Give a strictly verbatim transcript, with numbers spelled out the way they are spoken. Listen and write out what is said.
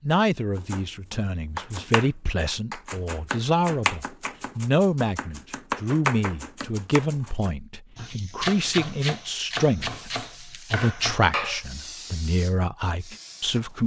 Neither of these returnings was very pleasant or desirable. No magnet drew me to a given point, increasing in its strength of attraction the nearer I